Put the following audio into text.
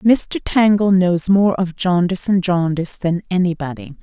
Mr. Tangle knows more of jaundice and jaundice than anybody.